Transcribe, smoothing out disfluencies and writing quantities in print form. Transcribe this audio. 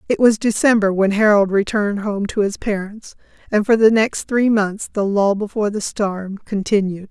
It was December when Harold returned home to his parents, and for the next 3 months the lull before the storm continued.